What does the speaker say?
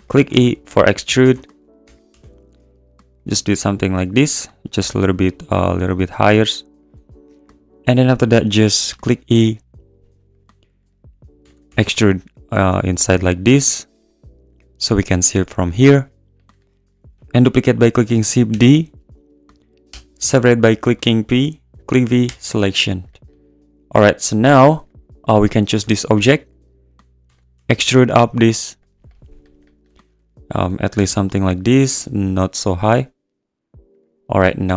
Click E for extrude. Just do something like this, just a little bit higher. And then after that, just click E, extrude inside like this, so we can see it from here. And duplicate by clicking Shift D. Separate by clicking P. Click V, selection. Alright, so now we can choose this object. Extrude up this. At least something like this, not so high. Alright, now